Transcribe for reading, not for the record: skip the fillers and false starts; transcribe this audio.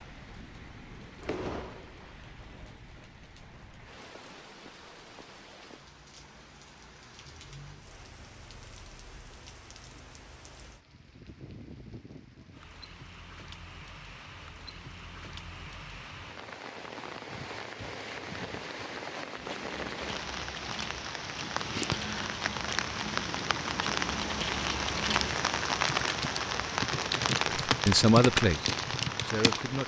In some other place, Sarah could not